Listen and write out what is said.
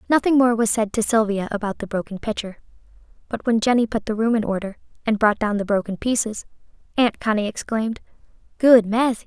Nothing more was said to Sylvia about the broken pitcher. But when Jenny put the room in order and brought down the broken pieces, Aunt Connie exclaimed, "Good, Matthew.